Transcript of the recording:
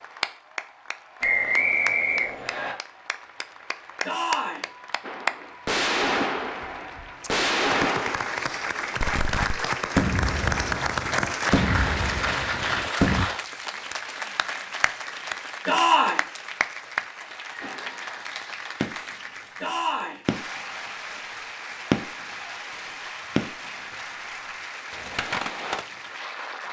Die! Die! Die!